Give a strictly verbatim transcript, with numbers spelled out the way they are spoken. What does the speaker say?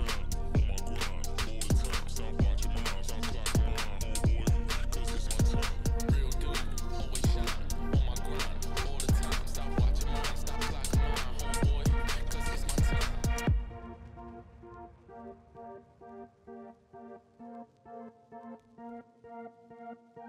(no speech)